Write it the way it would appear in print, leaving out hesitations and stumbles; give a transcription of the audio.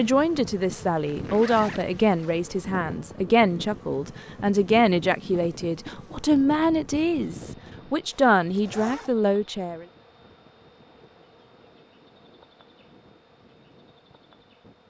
Rejoinder to this sally, old Arthur again raised his hands, again chuckled, and again ejaculated, "What a man it is!" Which done, he dragged the low chair